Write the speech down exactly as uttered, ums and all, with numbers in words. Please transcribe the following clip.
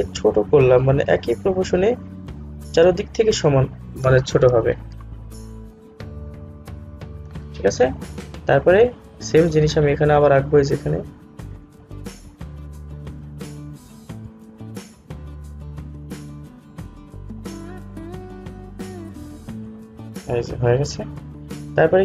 ছোট করলাম মানে একই প্রপোর্শনে চারদিক থেকে সমান মানে ছোট হবে, ঠিক আছে। তারপরে সেম জিনিস আমি এখানে আবার রাখবো, যেখানে হয়ে গেছে। তারপরে